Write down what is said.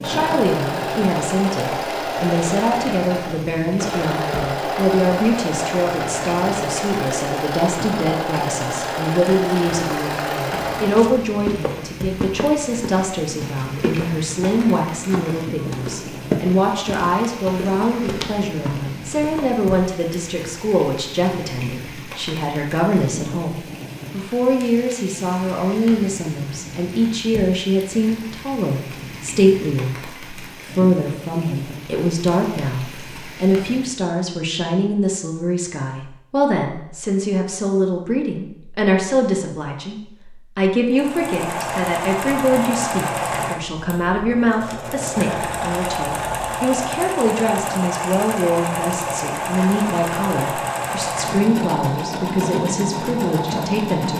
Charlie and he had assented, and they set out together for the barrens beyond, where the arbutus trailed its stars of sweetness over the dusty dead grasses and withered leaves of the wood. It overjoyed him to give the choicest dusters he found into her slim, waxen little fingers, and watched her eyes grow round with pleasure in them. Sarah never went to the district school which Jeff attended. She had her governess at home. For 4 years he saw her only in the summers, and each year she had seemed taller, statelier, further from him. It was dark now, and a few stars were shining in the silvery sky. "Well then, since you have so little breeding, and are so disobliging, I give you for gift that at every word you speak, there shall come out of your mouth a snake or a toad." He was carefully dressed in his well-worn vest suit and a neat white collar, pushed spring flowers because it was his privilege to take them to